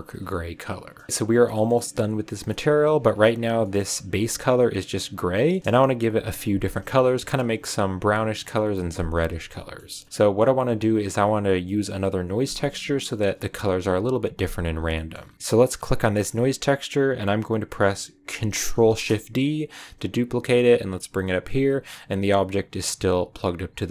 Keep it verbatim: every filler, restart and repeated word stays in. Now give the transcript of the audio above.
gray color. So we are almost done with this material, but right now this base color is just gray, and I want to give it a few different colors, kind of make some brownish colors and some reddish colors. So what I want to do is I want to use another noise texture so that the colors are a little bit different and random. So let's click on this noise texture, and I'm going to press Control Shift D to duplicate it, and let's bring it up here, and the object is still plugged up to the